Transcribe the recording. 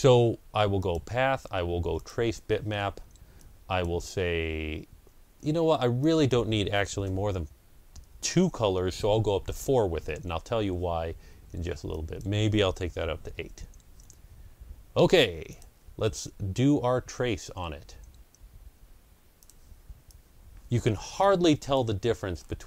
So I will go path, I will go trace bitmap, I will say, you know what, I really don't need actually more than 2 colors, so I'll go up to 4 with it, and I'll tell you why in just a little bit. Maybe I'll take that up to 8. Okay, let's do our trace on it. You can hardly tell the difference between